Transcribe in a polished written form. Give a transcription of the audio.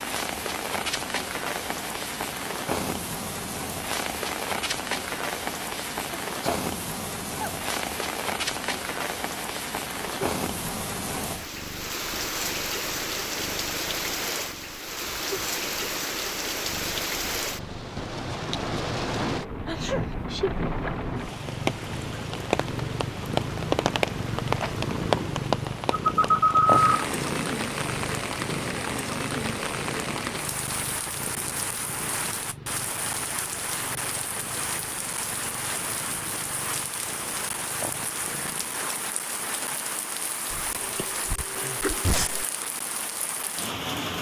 (no speech)